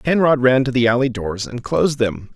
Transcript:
Penrod ran to the alley doors and closed them.